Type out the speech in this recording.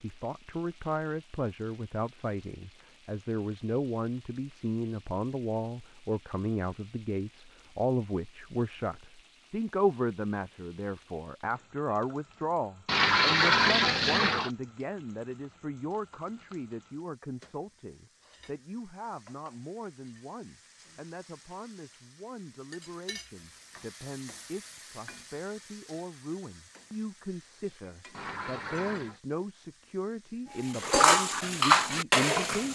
He thought to retire at pleasure without fighting, as there was no one to be seen upon the wall or coming out of the gates, all of which were shut. Think over the matter, therefore, after our withdrawal, and reflect once and again that it is for your country that you are consulting, that you have not more than one, and that upon this one deliberation depends its prosperity or ruin. You consider that there is no security in the policy which we indicate?